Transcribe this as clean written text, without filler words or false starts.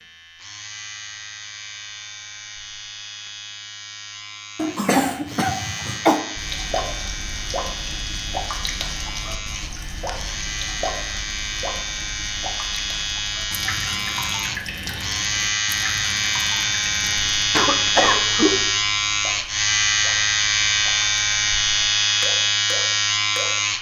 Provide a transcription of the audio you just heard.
(no speech)